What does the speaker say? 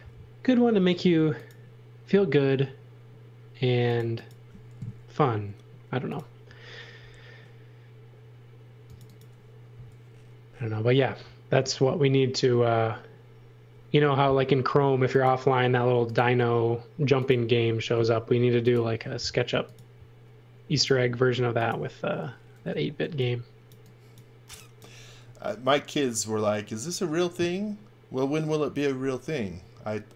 Good one to make you feel good and fun. I don't know, but yeah, that's what we need to, you know how like in Chrome, if you're offline, that little dino jumping game shows up. We need to do like a SketchUp Easter egg version of that with that 8-bit game. My kids were like, is this a real thing? Well, when will it be a real thing? I